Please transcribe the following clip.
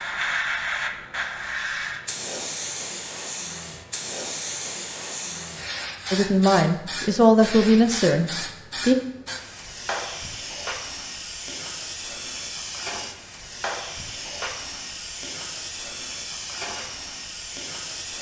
A written line is all that will be necessary. See?